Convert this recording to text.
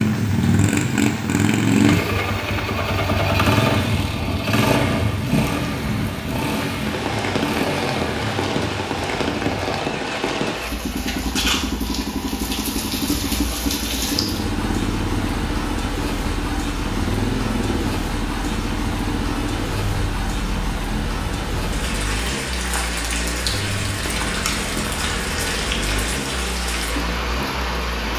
(no speech)